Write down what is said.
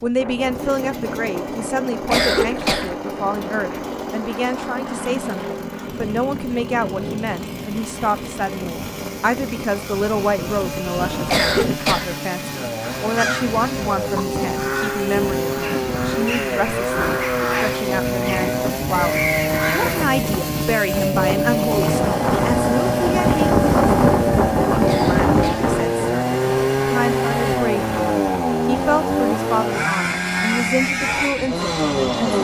When they began filling up the grave, he suddenly pointed anxiously at the falling earth, and began trying to say something, but no one could make out what he meant, and he stopped suddenly, either because the little white rose in the luscious hand had caught her fancy, or that she wanted one from his hand to keep in memory of him. She moved restlessly, stretching out her hand for the flower. What an idea! Bury him by an unholy stone, as smoothly as he could. Kind-hearted, brave boy. He felt for his father's honor, and resented the cruel insult and